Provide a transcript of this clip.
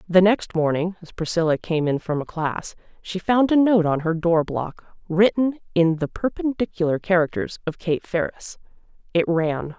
The next morning, as Priscilla came in from a class, she found a note on her door block, written in the perpendicular characters of Kate Ferris. It ran,